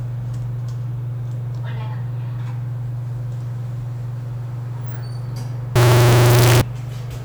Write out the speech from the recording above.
(no speech)